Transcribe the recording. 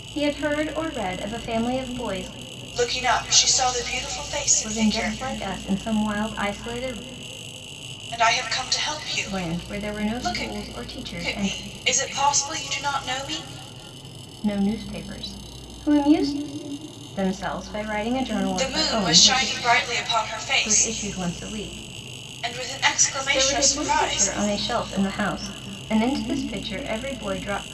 He had heard or read of a family of boys. Looking up, she saw the beautiful face and figure. Just like us in some wild, isolated and I have come to help you. Land where there were no schools or teachers. Look at me. Is it possible you do not know me? No newspapers. Who amused themselves by writing a journal of their own. The moon was shining brightly upon her face. Was issued once a week. And with an exclamation of surprise. There was a picture on a shelf in the house, and into this picture every boy dropped